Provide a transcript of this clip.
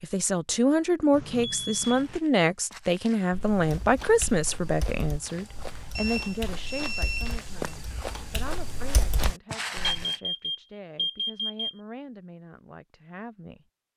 If they sell 200 more cakes this month and next, they can have the lamp by Christmas, Rebecca answered. And they can get a shade by summertime. But I'm afraid I can't help very much after today, because my Aunt Miranda may not like to have me.